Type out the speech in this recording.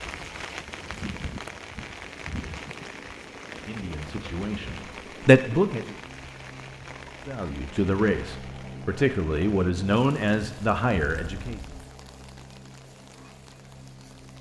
Indian situation that book has value to the race, particularly what is known as the higher education.